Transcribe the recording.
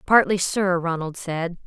"Partly, sir," Ronald said.